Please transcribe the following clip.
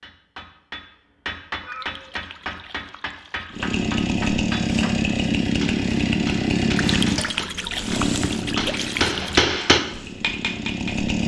(no speech)